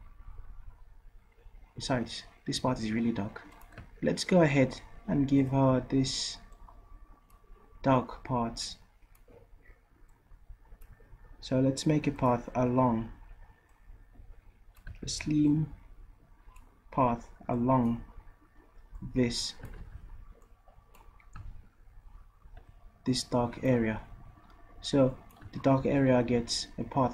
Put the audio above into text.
Besides, this part is really dark. Let's go ahead and give her this dark part. So let's make a path along, a slim path along this dark area. So the dark area gets a path